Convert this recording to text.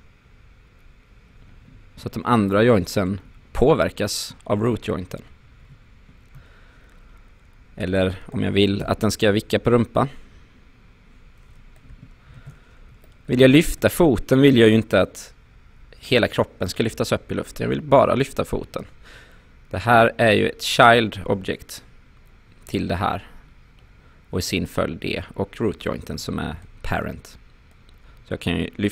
så att de andra jointsen påverkas av root-jointen. Eller om jag vill att den ska vicka på rumpa. Vill jag lyfta foten vill jag ju inte att hela kroppen ska lyftas upp i luften. Jag vill bara lyfta foten. Det här är ju ett child object till det här. Och i sin följd det och root-jointen som är parent. Så jag kan ju lyfta